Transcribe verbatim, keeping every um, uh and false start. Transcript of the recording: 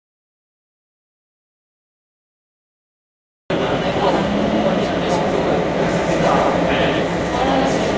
(no speech)